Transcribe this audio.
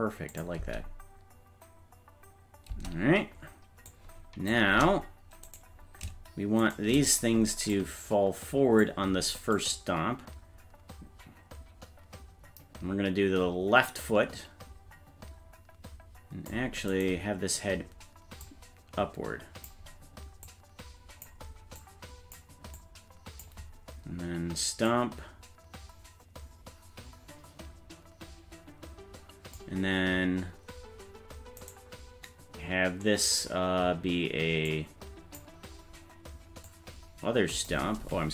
Perfect, I like that. Alright. Now, we want these things to fall forward on this first stomp. And we're going to do the left foot. And actually have this head upward. And then stomp. And then have this be a other stomp. Oh, I'm